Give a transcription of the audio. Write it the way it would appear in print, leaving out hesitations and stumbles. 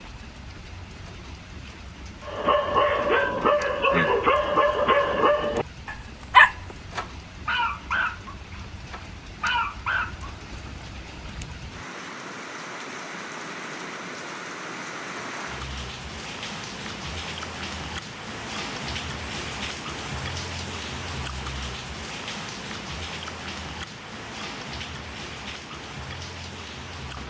(no speech)